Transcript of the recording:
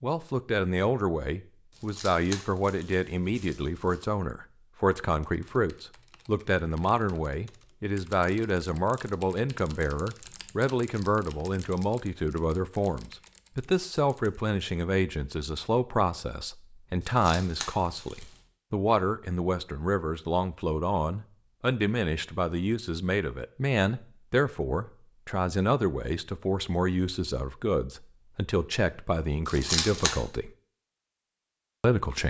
Wealth looked at in the older way was valued for what it did immediately for its owner, for its concrete fruits. Looked at in the modern way, it is valued as a marketable income bearer, readily convertible into a multitude of other forms. But this self-replenishing of agents is a slow process, and time is costly. The water in the western rivers long flowed on, undiminished by the uses made of it. Man, therefore, tries in other ways to force more uses out of goods, until checked by the increasing difficulty. Political change.